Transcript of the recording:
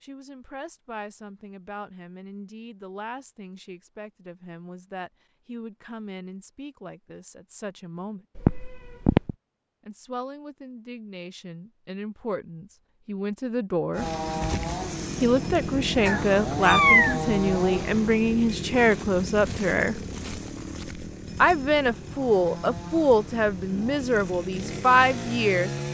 She was impressed by something about him, and indeed the last thing she expected of him was that he would come in and speak like this at such a moment. And swelling with indignation and importance, he went to the door. He looked at Grushenka, laughing continually and bringing his chair close up to her. "I've been a fool to have been miserable these 5 years.